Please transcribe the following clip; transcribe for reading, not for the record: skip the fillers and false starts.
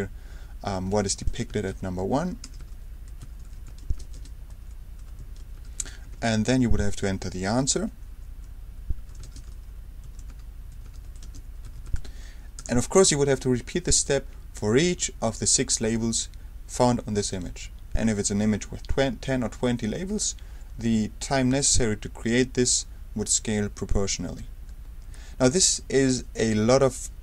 what is depicted at number 1. And then you would have to enter the answer. And of course you would have to repeat the step for each of the 6 labels found on this image. And if it's an image with 10 or 20 labels, the time necessary to create this would scale proportionally. Now this is a lot of